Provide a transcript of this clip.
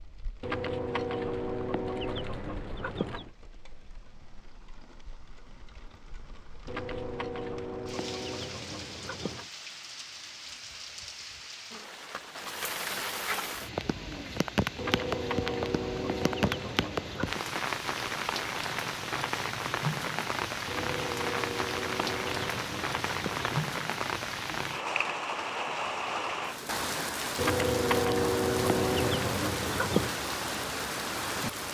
(no speech)